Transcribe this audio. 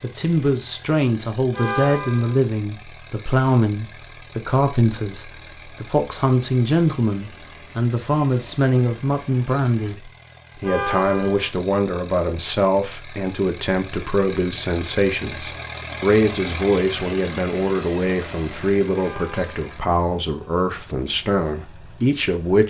The timbers strain to hold the dead and the living, the ploughmen, the carpenters, the fox-hunting gentlemen, and the farmers smelling of mutton brandy. He had time in which to wonder about himself and to attempt to probe his sensations. Raised his voice when he had been ordered away from 3 little protective piles of earth and stone, each of which